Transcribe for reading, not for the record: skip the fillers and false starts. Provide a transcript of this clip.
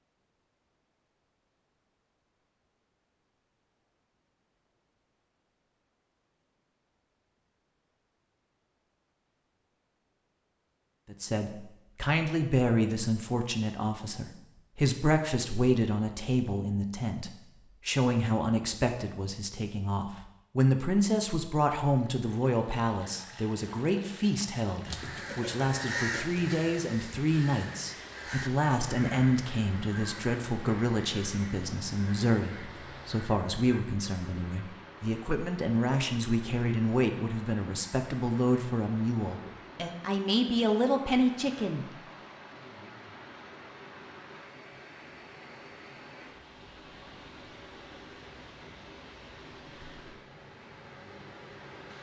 It said, "Kindly bury this unfortunate officer." His breakfast waited on a table in the tent, showing how unexpected was his taking off. When the princess was brought home to the royal palace, there was a great feast held, which lasted for 3 days and 3 nights. At last an end came to this dreadful gorilla chasing business in Missouri, so far as we were concerned anyway. The equipment and rations we carried in weight would have been a respectable load for a mule. I may be a little penny chicken.